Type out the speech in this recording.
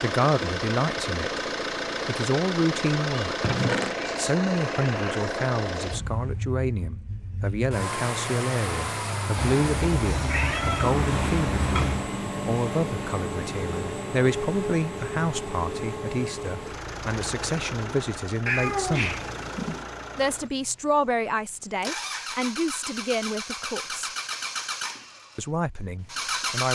The gardener delights in it. It is all routine work. So many hundreds or thousands of scarlet geranium, of yellow calceolaria, of blue lobelia, of golden fever, or of other coloured material. There is probably a house party at Easter and a succession of visitors in the late summer. There's to be strawberry ice today, and goose to begin with, of course. It's ripening, and I